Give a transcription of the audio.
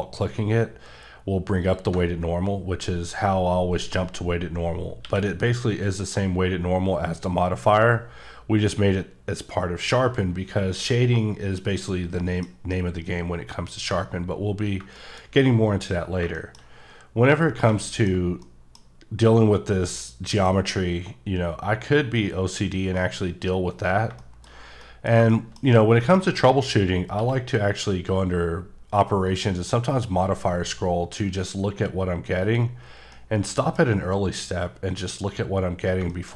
clicking it will bring up the weighted normal, which is how I always jump to weighted normal. But it basically is the same weighted normal as the modifier. We just made it as part of sharpen because shading is basically the name of the game when it comes to sharpen, but we'll be getting more into that later. Whenever it comes to dealing with this geometry, you know, I could be OCD and actually deal with that. And, you know, when it comes to troubleshooting, I like to actually go under operations and sometimes modifier scroll to just look at what I'm getting and stop at an early step and just look at what I'm getting before